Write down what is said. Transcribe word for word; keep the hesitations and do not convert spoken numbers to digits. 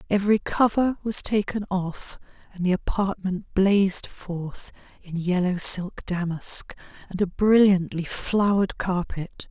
Every cover was taken off, and the apartment blazed forth in yellow silk damask and a brilliantly flowered carpet.